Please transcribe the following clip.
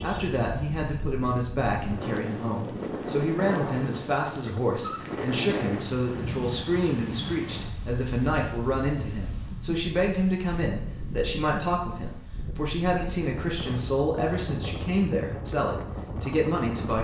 After that, he had to put him on his back and carry him home. So he ran with him as fast as a horse, and shook him so that the troll screamed and screeched, as if a knife were run into him. So she begged him to come in, that she might talk with him, for she hadn't seen a Christian soul ever since she came there, selling, to get money to buy